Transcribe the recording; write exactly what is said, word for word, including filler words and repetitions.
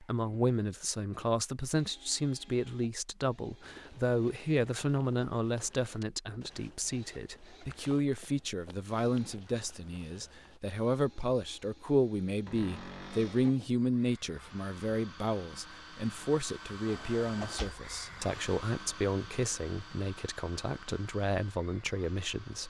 Among women of the same class, the percentage seems to be at least double, though here the phenomena are less definite and deep-seated. A peculiar feature of the violence of destiny is that however polished or cool we may be, they wring human nature from our very bowels and force it to reappear on the surface. Sexual acts beyond kissing, naked contact, and rare involuntary emissions